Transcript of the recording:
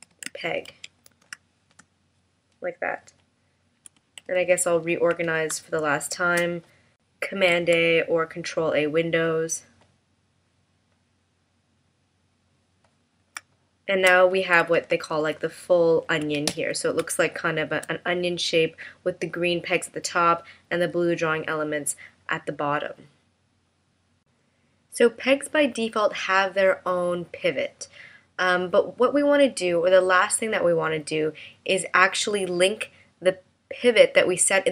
peg, like that. And I guess I'll reorganize for the last time. Command A or Control A windows. And now we have what they call like the full onion here. So it looks like kind of an onion shape with the green pegs at the top and the blue drawing elements at the bottom. So pegs by default have their own pivot. But what we want to do, or the last thing that we want to do, is actually link the pivot that we set in